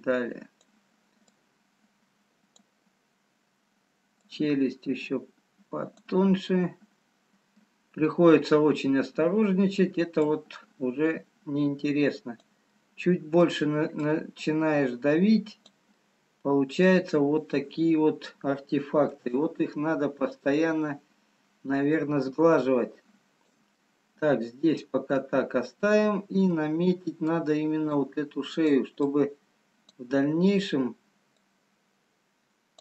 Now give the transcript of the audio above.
Далее. Челюсть еще потоньше. Приходится очень осторожничать. Это вот уже неинтересно. Чуть больше начинаешь давить. Получается вот такие вот артефакты. Вот их надо постоянно, наверное, сглаживать. Так, здесь пока так оставим. И наметить надо именно вот эту шею, чтобы в дальнейшем